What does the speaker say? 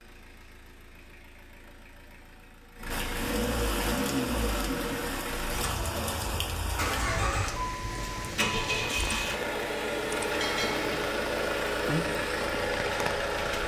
(no speech)